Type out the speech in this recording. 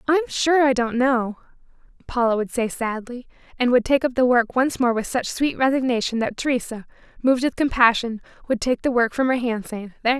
I'm sure I don't know, Paula would say sadly, and would take up the work once more with such sweet resignation that Teresa, moved with compassion, would take the work from her hands, saying, "There,